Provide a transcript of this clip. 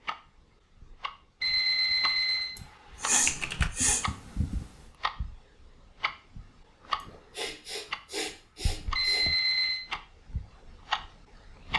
(no speech)